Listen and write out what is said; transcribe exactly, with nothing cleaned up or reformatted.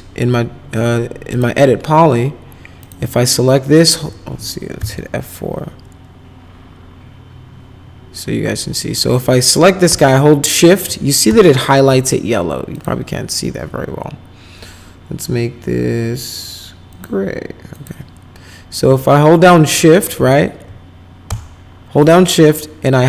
in my uh, in my edit poly, if I select this, let's see, let's hit F four so you guys can see. So if I select this guy, hold shift, you see that it highlights it yellow. You probably can't see that very well. Let's make this gray. Okay. So if I hold down shift, right? Hold down shift and I